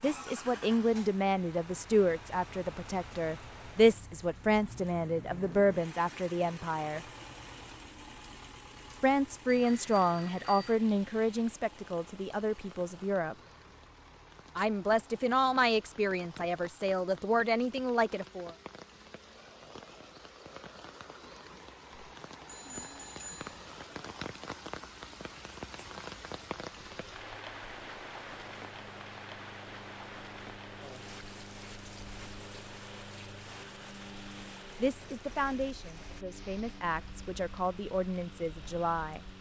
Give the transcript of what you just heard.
This is what England demanded of the Stuarts after the Protector. This is what France demanded of the Bourbons after the Empire. France, free and strong, had offered an encouraging spectacle to the other peoples of Europe. I'm blessed if in all my experience I ever sailed athwart anything like it afore. This is the foundation of those famous acts which are called the Ordinances of July.